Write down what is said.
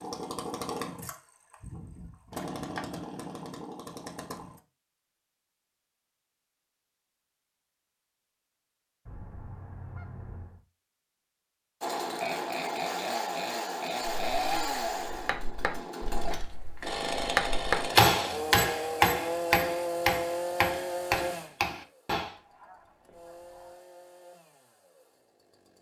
(no speech)